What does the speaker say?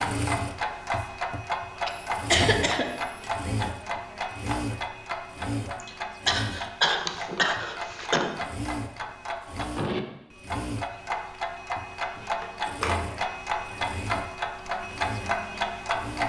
(no speech)